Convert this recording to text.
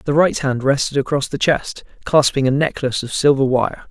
The right hand rested across the chest, clasping a necklace of silver wire.